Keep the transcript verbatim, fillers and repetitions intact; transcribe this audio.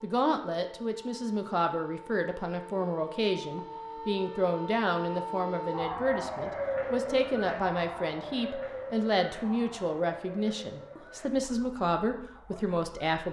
The gauntlet, to which Missus Micawber referred upon a former occasion, being thrown down in the form of an advertisement, was taken up by my friend Heap and led to mutual recognition, said Missus Micawber, with her most affable